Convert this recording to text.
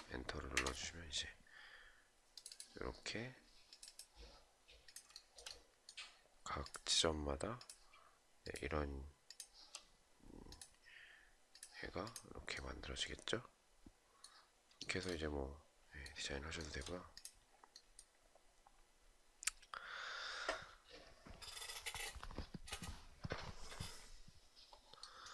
엔터를 눌러주시면 이제 이렇게 각 지점마다 이런 해가 이렇게 만들어지겠죠. 이렇게 해서 이제 뭐 디자인 하셔도 되고요.